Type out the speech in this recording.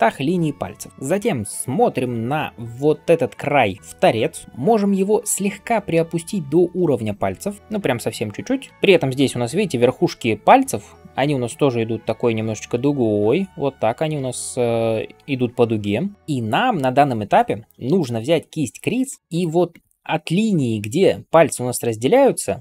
местах линий пальцев. Затем смотрим на вот этот край в торец, можем его слегка приопустить до уровня пальцев, ну прям совсем чуть-чуть. При этом здесь у нас, видите, верхушки пальцев, они у нас тоже идут такой немножечко дугой, вот так они у нас идут по дуге. И нам на данном этапе нужно взять кисть Криз и вот от линии, где пальцы у нас разделяются,